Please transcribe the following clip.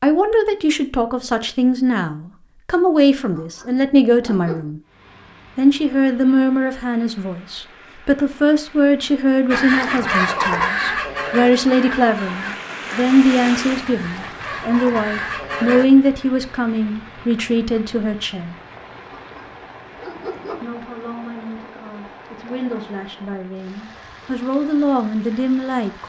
I wonder that you should talk of such things now. Come away from this and let me go to my room." Then she heard the murmur of Hannah's voice, but the first word she heard was in her husband's tones: "Where is Lady Clavering?" Then the answer was given, and the wife, knowing that he was coming, retreated to her chair. Not how long my motor car, its windows lashed by rain, has rolled along in the dim light